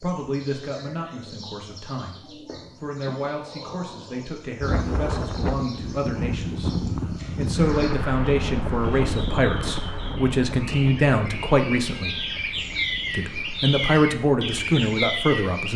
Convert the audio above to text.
Probably this got monotonous in course of time, for in their wild sea courses they took to harrying the vessels belonging to other nations, and so laid the foundation for a race of pirates, which has continued down to quite recently. And the pirates boarded the schooner without further opposition.